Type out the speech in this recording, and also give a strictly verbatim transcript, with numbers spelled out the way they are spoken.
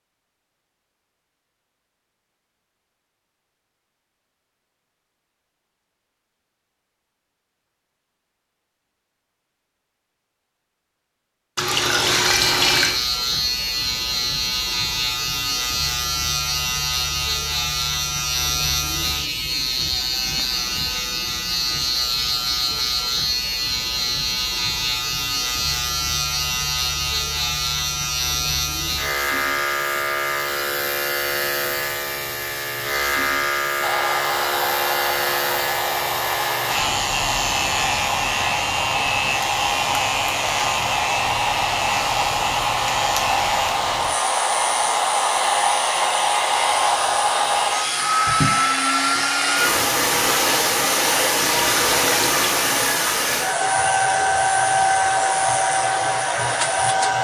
(no speech)